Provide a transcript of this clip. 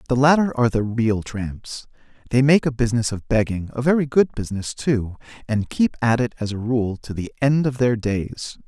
The latter are the real tramps. They make a business of begging, a very good business too, and keep at it as a rule to the end of their days.